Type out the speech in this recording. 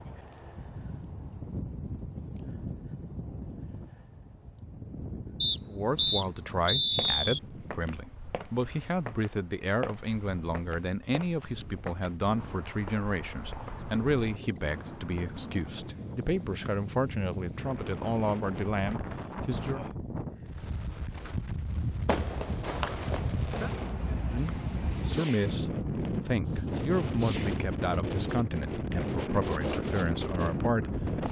Worthwhile to try, he added, trembling. But he had breathed the air of England longer than any of his people had done for 3 generations, and really he begged to be excused. The papers had unfortunately trumpeted all over the land his journey. Sir Miss, think, Europe must be kept out of this continent, and for proper interference on our part,